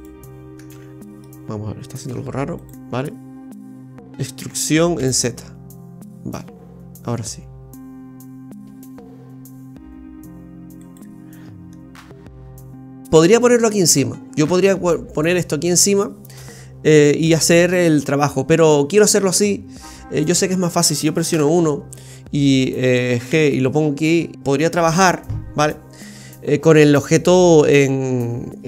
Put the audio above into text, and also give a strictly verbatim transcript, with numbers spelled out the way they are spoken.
Vamos a ver, está haciendo algo raro. Vale. Instrucción en Z. Vale, ahora sí. Podría ponerlo aquí encima. Yo podría poner esto aquí encima eh, y hacer el trabajo, pero quiero hacerlo así. Eh, yo sé que es más fácil si yo presiono uno y eh, G y lo pongo aquí. Podría trabajar, ¿vale? Eh, con el objeto en,